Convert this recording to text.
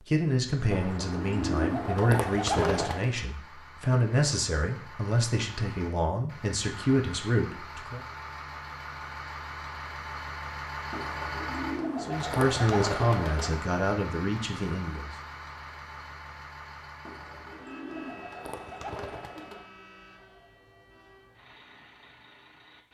Kid and his companions in the meantime, in order to reach their destination, found it necessary, unless they should take a long and circuitous route, so as Carson and his comrades had got out of the reach of the Indians.